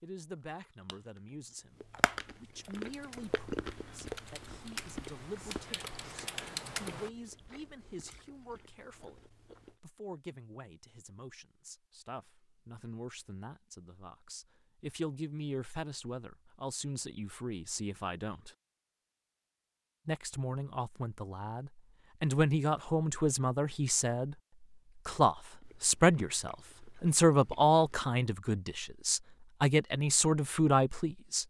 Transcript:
It is the back number that amuses him, which merely proves that he is a deliberative person who weighs even his humor carefully before giving way to his emotions. "Stuff. Nothing worse than that," said the fox. "If you'll give me your fattest wether, I'll soon set you free, see if I don't." Next morning off went the lad, and when he got home to his mother, he said, "Cloth, spread yourself, and serve up all kind of good dishes. I get any sort of food I please.